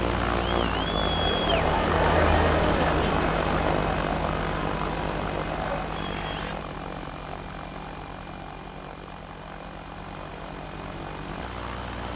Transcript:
(no speech)